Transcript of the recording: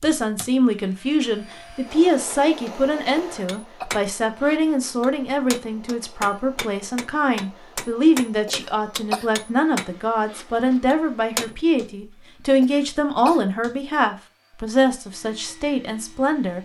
This unseemly confusion Hippia's psyche put an end to by separating and sorting everything to its proper place and kind, believing that she ought to neglect none of the gods, but endeavor by her piety to engage them all in her behalf. Possessed of such state and splendor,